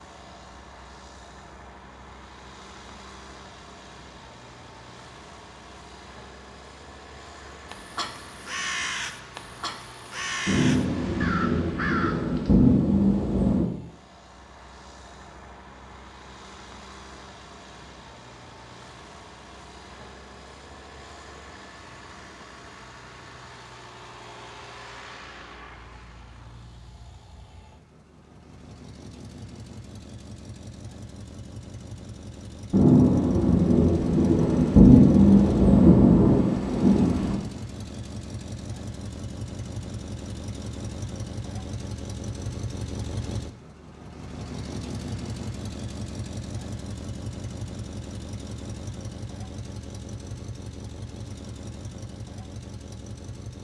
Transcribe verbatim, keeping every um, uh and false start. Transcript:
(no speech)